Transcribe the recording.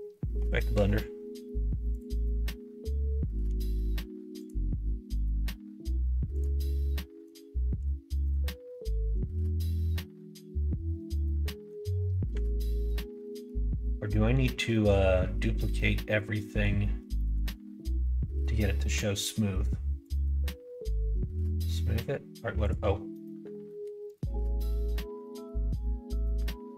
Back to Blender. Or do I need to duplicate everything to get it to show smooth? Smooth it? All right, what? Oh.